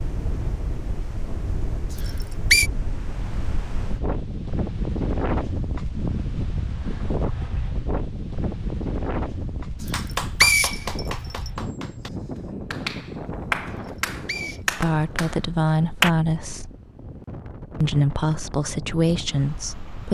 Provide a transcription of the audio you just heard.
Powered by the divine apparatus. In impossible situations,